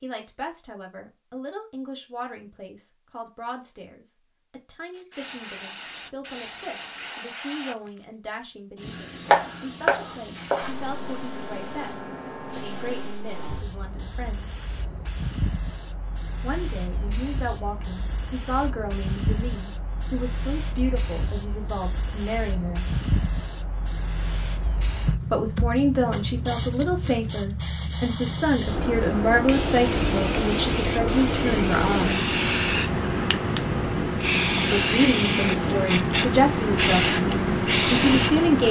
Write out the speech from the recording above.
He liked best, however, a little English watering place called Broadstairs, a tiny fishing village built on a cliff with the sea rolling and dashing beneath it. In such a place, he felt that he could write best, but he greatly missed his London friends. One day, when he was out walking, he saw a girl named Zélie, who was so beautiful that he resolved to marry her. But with morning dawn she felt a little safer, and the sun appeared a marvelous sight to her in which she could hardly turn her eyes. The readings from the stories suggested itself to him, and he was soon engaged